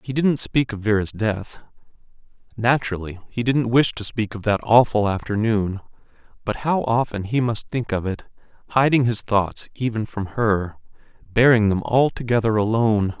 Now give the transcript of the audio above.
He didn't speak of Vera's death. Naturally, he didn't wish to speak of that awful afternoon, but how often he must think of it, hiding his thoughts even from her, bearing them all together alone.